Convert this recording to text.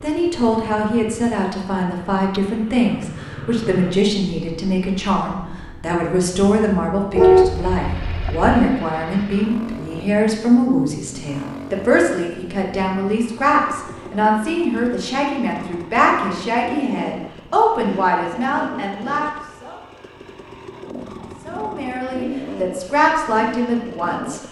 Then he told how he had set out to find the 5 different things which the magician needed to make a charm that would restore the marble figures to life, one requirement being 3 hairs from a Woozy's tail. The first leaf he cut down released Scraps, and on seeing her, the Shaggy Man threw back his shaggy head, opened wide his mouth, and laughed so merrily that Scraps liked him at once.